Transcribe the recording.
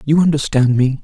You understand me?